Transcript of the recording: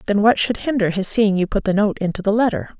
then what should hinder his seeing you put the note into the letter?